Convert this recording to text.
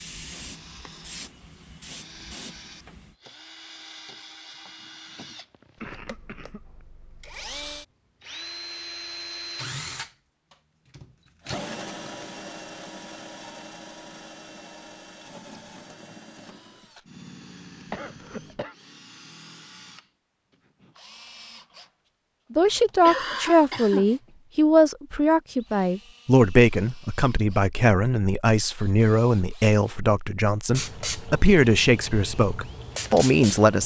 Though she talked cheerfully, he was preoccupied. Lord Bacon, accompanied by Karen and the ice for Nero and the ale for Dr. Johnson, appeared as Shakespeare spoke. All means let us